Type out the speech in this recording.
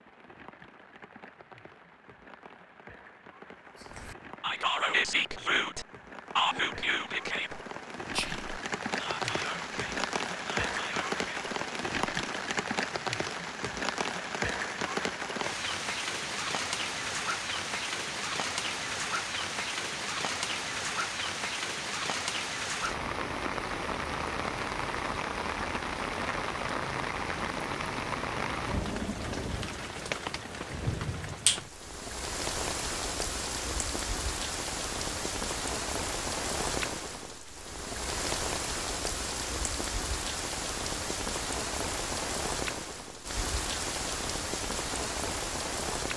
Seek food. Ahu became.